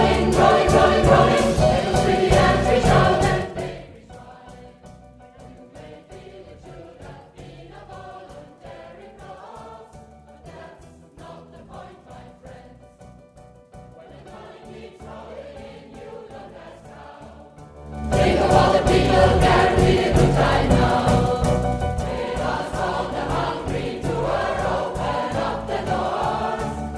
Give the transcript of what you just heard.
(no speech)